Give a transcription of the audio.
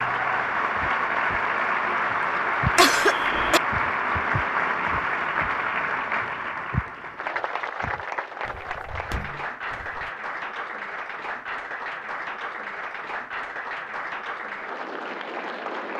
(no speech)